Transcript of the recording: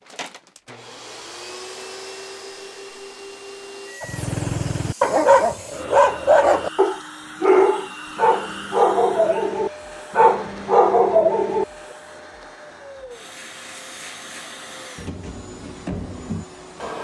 (no speech)